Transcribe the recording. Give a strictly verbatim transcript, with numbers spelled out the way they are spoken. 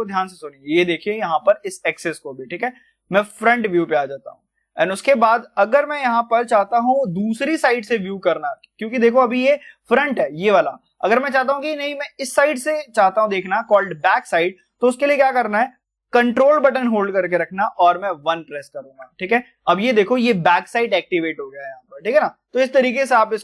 ध्यान से सुनिए, ये देखिए यहाँ पर इस एक्सिस को भी, ठीक है। मैं फ्रंट व्यू पे आ जाता हूँ एंड उसके बाद अगर मैं यहाँ पर चाहता हूँ दूसरी साइड से व्यू करना, क्योंकि देखो अभी ये फ्रंट है ये वाला, अगर मैं चाहता हूँ कि नहीं मैं इस साइड से चाहता हूँ देखना, कॉल्ड बैक साइड, तो उसके लिए क्या करना है, कंट्रोल बटन होल्ड करके रखना और मैं वन प्रेस करूंगा, ठीक है। अब ये देखो ये बैक साइड एक्टिवेट हो गया है यहाँ पर, ठीक है ना। तो इस तरीके से आप